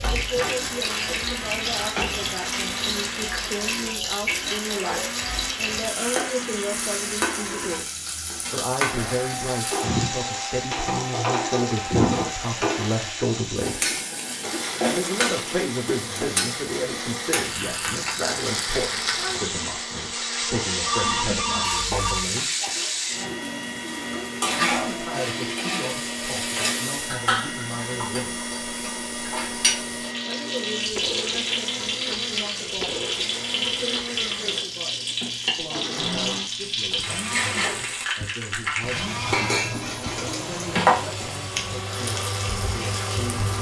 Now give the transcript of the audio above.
Her eyes were very bright, and he felt a steady pain in her shoulder towards the top of the left shoulder blade. There's another phase of this business that we haven't considered yet, and it's rather important, said the Mothman, shaking his fresh head about his mumbling. I'm tired of this too long talk about not having eaten my way with it. As though he had